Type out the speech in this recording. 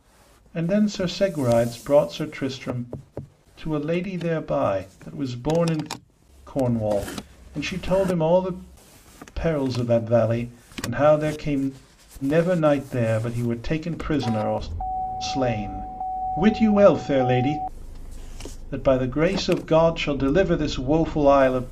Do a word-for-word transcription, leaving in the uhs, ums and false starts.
And then Sir Segwarides brought Sir Tristram to a lady thereby that was born in Cornwall, and she told him all the perils of that valley, and how there came never knight there but he were taken prisoner or slain. Wit you well, fair lady, that by the grace of God shall deliver this woeful isle of